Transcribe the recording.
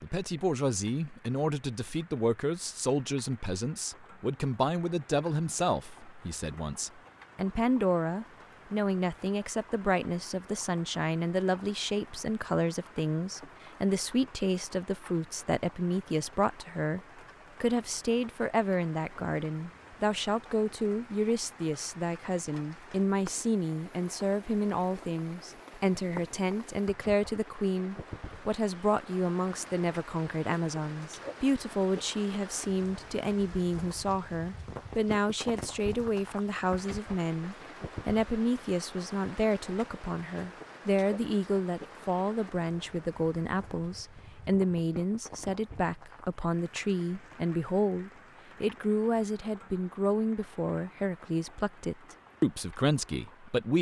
The petty bourgeoisie, in order to defeat the workers, soldiers, and peasants, would combine with the devil himself, he said once. And Pandora, knowing nothing except the brightness of the sunshine and the lovely shapes and colors of things, and the sweet taste of the fruits that Epimetheus brought to her, could have stayed forever in that garden. Thou shalt go to Eurystheus thy cousin, in Mycenae, and serve him in all things. Enter her tent and declare to the queen what has brought you amongst the never-conquered Amazons. Beautiful would she have seemed to any being who saw her, but now she had strayed away from the houses of men, and Epimetheus was not there to look upon her. There the eagle let fall the branch with the golden apples, and the maidens set it back upon the tree, and behold, it grew as it had been growing before Heracles plucked it. Troops of Kerensky, but we